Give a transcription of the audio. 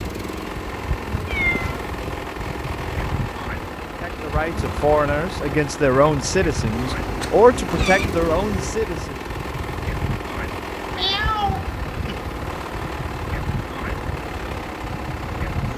Protect the rights of foreigners against their own citizens, or to protect their own citizens.